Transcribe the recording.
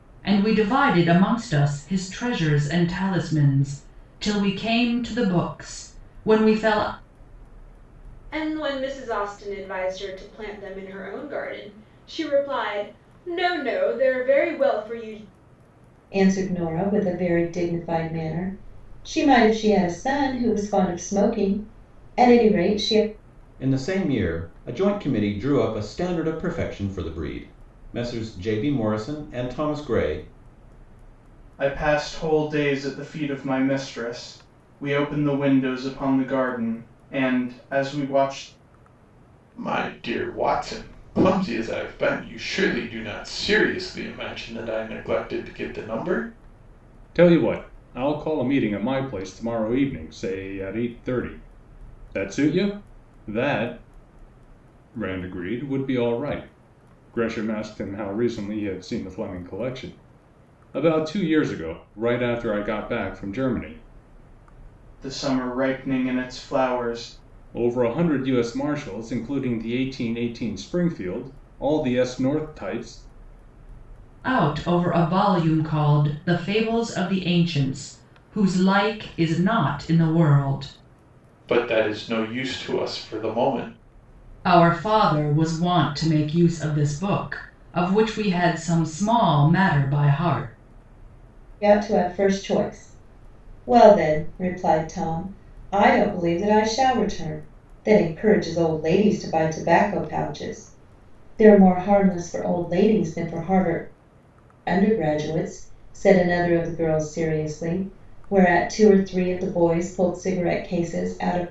And we divided amongst us his treasures and talismans, till we came to the books, when we fell... And when Mrs. Austen advised her to plant them in her own garden, she replied, "No, no, they're very well for you," answered Nora with a very dignified manner. She might if she had a son who was fond of smoking. At any rate, she... In the same year, a joint committee drew up a standard of perfection for the breed. Messrs. J.B. Morrison and Thomas Gray. I passed whole days at the feet of my mistress. We opened the windows upon the garden, and, as we watched... My dear Watson, clumsy as I have been, you surely do not seriously imagine that I neglected to get the number? Tell you what, I'll call a meeting at my place tomorrow evening, say at 8:30. That suit you? That, Rand agreed, would be all right. Gresham asked him how recently he had seen the Fleming collection. About 2 years ago, right after I got back from Germany. The summer ripening in its flowers. Over 100 U.S. Marshals, including the 1818 Springfield, all the S. North types. Out over a volume called The Fables of the Ancients, whose like is not in the world. But that is no use to us for the moment. Our father was wont to make use of this book, of which we had some small matter by heart. We ought to have first choice. Well then, replied Tom, I don't believe that I shall return. That encourages old ladies to buy tobacco pouches. They're more harmless for old ladies than for Harvard undergraduates, said another of the girls seriously, whereat 2 or 3 of the boys pulled cigarette cases out of